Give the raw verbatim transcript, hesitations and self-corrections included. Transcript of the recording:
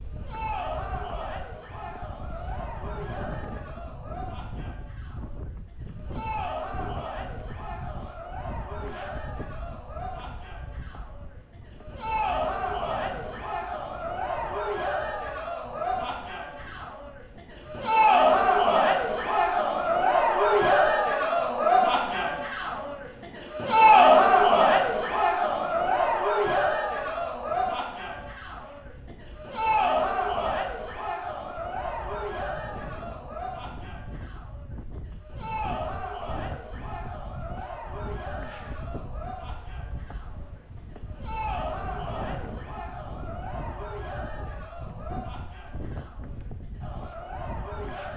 (no speech)